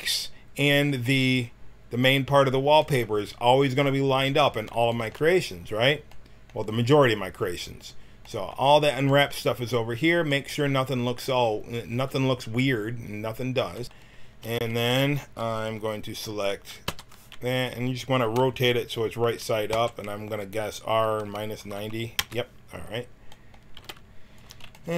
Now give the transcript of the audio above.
X and the main part of the wallpaper is always going to be lined up in all of my creations, right? Well, the majority of my creations. So all that unwrapped stuff is over here. Make sure nothing looks weird, and nothing does. And then I'm going to select that, and you just want to rotate it so it's right side up, and I'm going to guess R -90. Yep, all right.